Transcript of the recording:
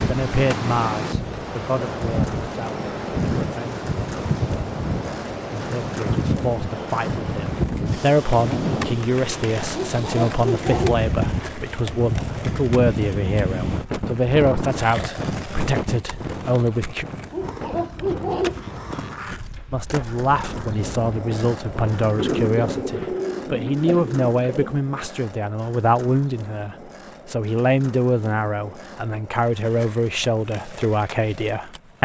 Then appeared Mars, the god of war and travel, to avenge the loss of his son, and Hercules was forced to fight with him. Thereupon King Eurystheus sent him upon the fifth labour, which was one little worthy of a hero. So the hero set out, protected only with must have laughed when he saw the result of Pandora's curiosity, but he knew of no way of becoming master of the animal without wounding her. So he lamed her with an arrow, and then carried her over his shoulder through Arcadia.